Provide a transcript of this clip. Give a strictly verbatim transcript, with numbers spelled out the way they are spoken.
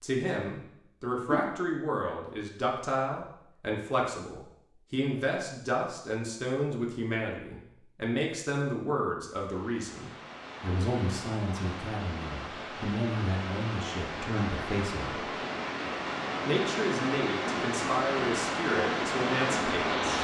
To him, the refractory world is ductile and flexible. He invests dust and stones with humanity and makes them the words of the reason. There was only silence in the cabin now, and then that one ship turned to face him. Nature is made to conspire with spirit to emancipate us.